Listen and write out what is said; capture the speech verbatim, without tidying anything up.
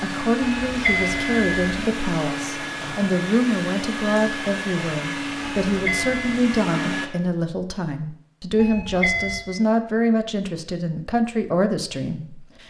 Accordingly he was carried into the palace, and the rumor went abroad everywhere that he would certainly die in a little time. To do him justice, was not very much interested in the country or the stream.